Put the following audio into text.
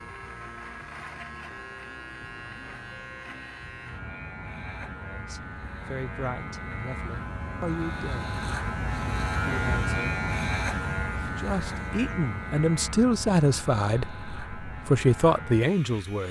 It's very bright and lovely. How are you doing? Just eaten, and am still satisfied, for she thought the angels were